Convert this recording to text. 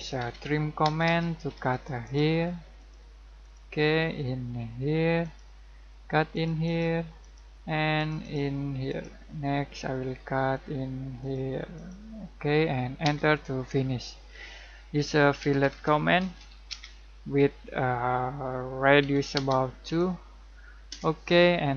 So trim command to cut here. Okay, in here, cut in here, and in here. Next I will cut in here. Okay, and enter to finish. Use a fillet command with radius about 2. Okay, and